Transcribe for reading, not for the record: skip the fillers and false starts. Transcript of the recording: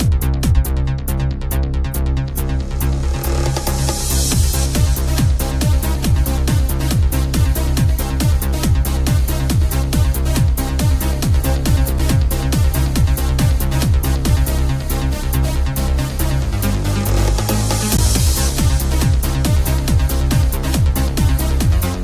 (no speech)